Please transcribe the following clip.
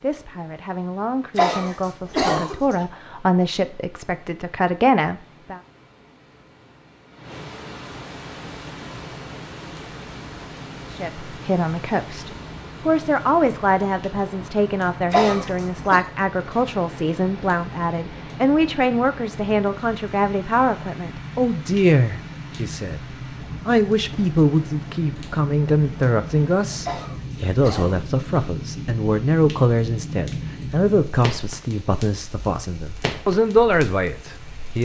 This pirate, having a long cruise in the Gulf of Socotora on the ship expected to Cartagena, ship hid on the coast. Of course, they're always glad to have the peasants taken off their hands during the slack agricultural season, Blount added, and we train workers to handle contragravity power equipment. Oh dear, she said. I wish people wouldn't keep coming and interrupting us. They had also left off ruffles and wore narrow collars instead, and little cuffs with Steve buttons to fasten them. $1,000 by it,